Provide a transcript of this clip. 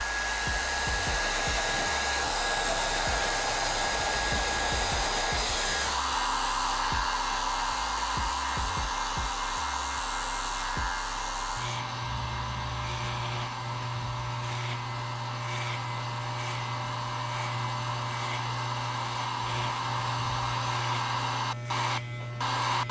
(no speech)